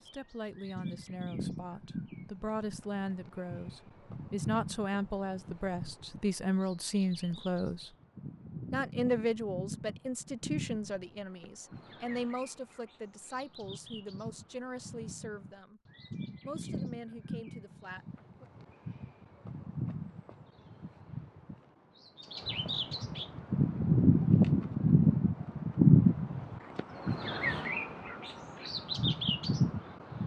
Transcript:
Step lightly on this narrow spot, the broadest land that grows, is not so ample as the breast these emerald seams enclose. Not individuals, but institutions are the enemies, and they most afflict the disciples who the most generously serve them. Most of the men who came to the flat